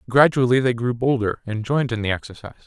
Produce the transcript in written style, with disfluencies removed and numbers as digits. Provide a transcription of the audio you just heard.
Gradually they grew bolder and joined in the exercise.